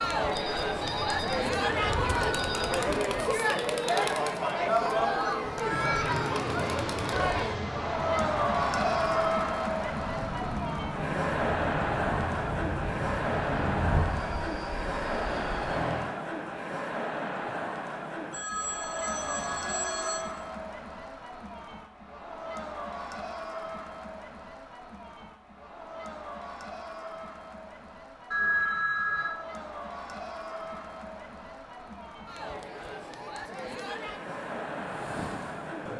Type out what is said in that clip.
(no speech)